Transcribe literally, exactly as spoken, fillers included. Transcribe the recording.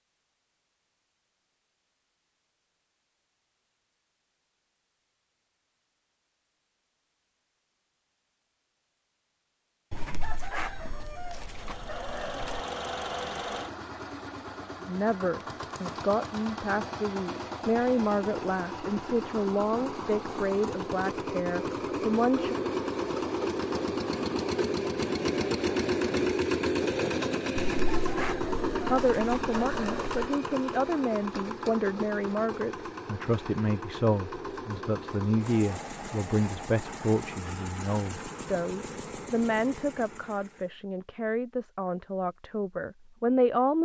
Never have gotten past the weeds. Mary Margaret laughed and smoothed her long, thick braid of black hair from one Mother and Uncle Martin, but who can the other man be? Wondered Mary Margaret. I trust it may be so, as that the new year will bring us better fortune than the old. So the men took up cod fishing and carried this on till October, when they all